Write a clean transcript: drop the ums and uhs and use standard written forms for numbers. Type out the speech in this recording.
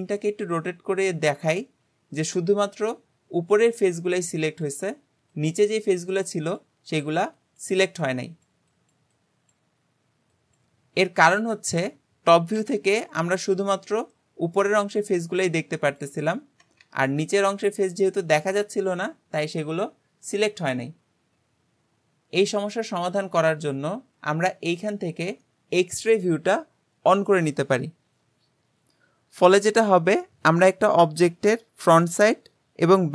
এটাকে একটু রোটেট করে দেখাই যে শুধুমাত্র উপরের ফেসগুলাই সিলেক্ট হয়েছে, নিচে যে ফেসগুলো ছিল সেগুলা সিলেক্ট হয় নাই। এর কারণ হচ্ছে টপ ভিউ থেকে আমরা শুধুমাত্র উপরের অংশের ফেসগুলাই দেখতে পারতেছিলাম, আর নিচের অংশের ফেস যেহেতু দেখা যাচ্ছিল না তাই সেগুলো সিলেক্ট হয় নাই। এই সমস্যার সমাধান করার জন্য আমরা এইখান থেকে এক্স-রে ভিউটা অন করে নিতে পারি। ফলে যেটা হবে, আমরা একটা অবজেক্টের ফ্রন্ট সাইড এবং